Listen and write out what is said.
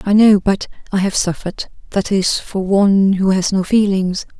I know, but I have suffered. That is, for one who has no feelings.